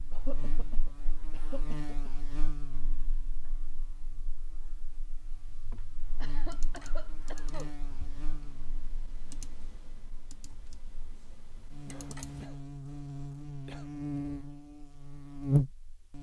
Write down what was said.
(no speech)